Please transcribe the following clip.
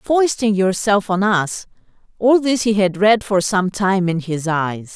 foisting yourself on us. All this he had read for some time in his eyes.